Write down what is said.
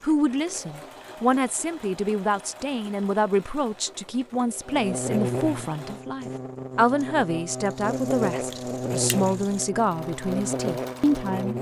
Who would listen? One had simply to be without stain and without reproach to keep one's place in the forefront of life. Alvin Hervey stepped out with the rest, a smouldering cigar between his teeth. Meantime,